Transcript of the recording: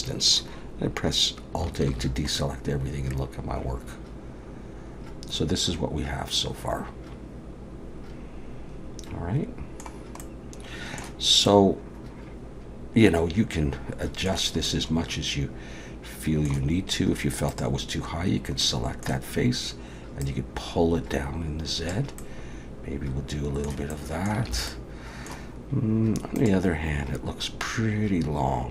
I press Alt-A to deselect everything and look at my work. So this is what we have so far. All right. So, you know, you can adjust this as much as you feel you need to. If you felt that was too high, you could select that face and you could pull it down in the Z. Maybe we'll do a little bit of that. On the other hand, it looks pretty long.